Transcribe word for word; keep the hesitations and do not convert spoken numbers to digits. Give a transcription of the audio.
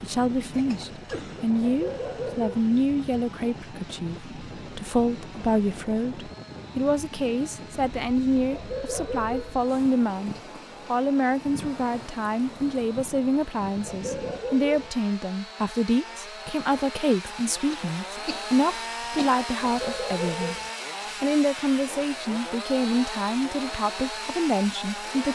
it shall be finished, and you shall have a new yellow crepe kerchief to fold about your throat. It was a case, said the engineer, of supply following demand. All Americans required time and labor-saving appliances, and they obtained them. After these came other cakes and sweetmeats, enough to delight the heart of everyone. And in their conversation they came in time to the topic of invention and the